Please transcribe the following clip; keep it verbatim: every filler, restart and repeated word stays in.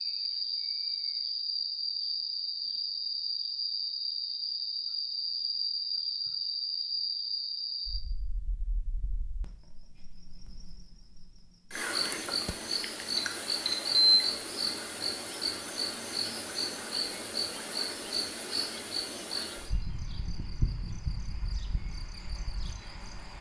(no speech)